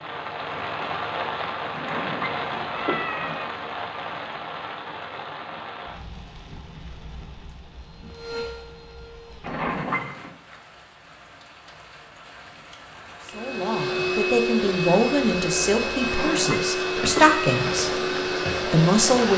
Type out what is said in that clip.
So long that they can be woven into silky purses or stockings. The mussel will